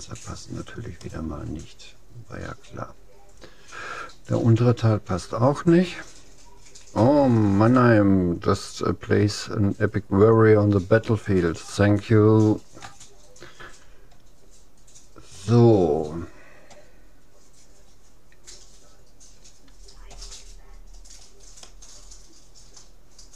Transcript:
Das passt natürlich wieder mal nicht. War ja klar. Der untere Teil passt auch nicht. Oh, Mannheim, just place an epic warrior on the battlefield. Thank you. So.